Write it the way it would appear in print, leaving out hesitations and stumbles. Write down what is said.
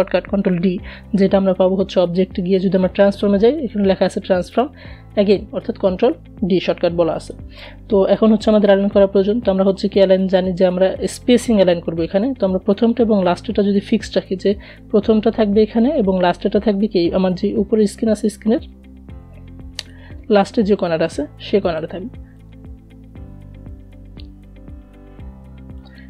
Shortcut control D, যেটা আমরা পাবো হচ্ছে অবজেক্ট গিয়ে যদি আমরা ট্রান্সফর্মে যাই, এখানে লেখা আছে ট্রান্সফর্ম অ্যাগেইন, অর্থাৎ কন্ট্রোল ডি শর্টকাট বলা আছে। তো এখন হচ্ছে আমাদের অ্যালাইন করা প্রয়োজন। তো আমরা হচ্ছে কি অ্যালাইন জানি যে আমরা স্পেসিং অ্যালাইন করবো এখানে। তো আমরা প্রথমটা এবং লাস্টেরটা যদি ফিক্সড রাখি, যে প্রথমটা থাকবে এখানে এবং লাস্টেরটা থাকবে কি আমার যে উপরে স্ক্রিন আছে স্ক্রিনের লাস্টের যে কর্নার আছে সে কর্নারে থাকবে।